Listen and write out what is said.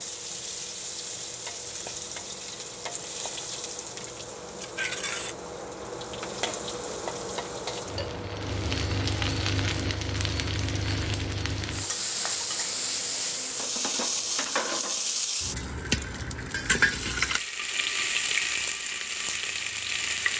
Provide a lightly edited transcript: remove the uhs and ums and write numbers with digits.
(no speech)